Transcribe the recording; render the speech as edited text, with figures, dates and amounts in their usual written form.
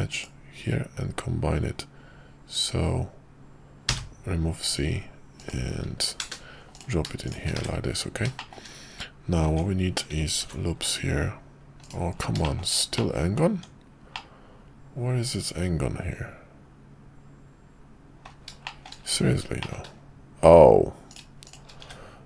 here and combine it. So remove C and drop it in here like this. Okay, now what we need is loops here. Oh, come on, still Angon? Where is this Angon here? Seriously, no. Oh,